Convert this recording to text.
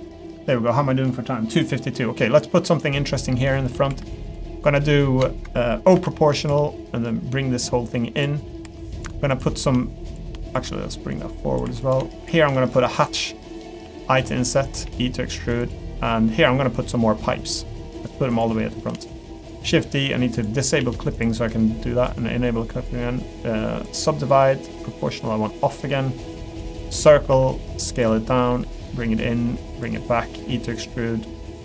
There we go. How am I doing for time? 2:52. Okay, let's put something interesting here in the front. Gonna do O proportional and then bring this whole thing in. Gonna put some, actually let's bring that forward as well. Here I'm gonna put a hatch, I to inset, E to extrude, and here I'm gonna put some more pipes. Let's put them all the way at the front. Shift D, I need to disable clipping so I can do that, and enable clipping again. Subdivide, proportional I want off again. Circle, scale it down, bring it in, bring it back, E to extrude,